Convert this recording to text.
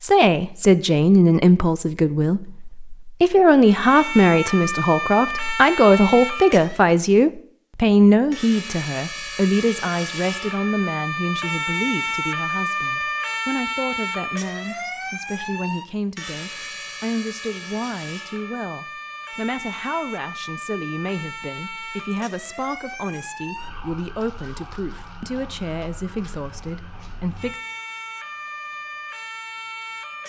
"Say," said Jane in an impulse of goodwill, "if you're only half married to Mr. Holcroft, I'd go with a whole figure, if I was you." Paying no heed to her, Alita's eyes rested on the man whom she had believed to be her husband. When I thought of that man, especially when he came today, I understood why too well. No matter how rash and silly you may have been, if you have a spark of honesty, you'll be open to proof. Into a chair as if exhausted, and fixed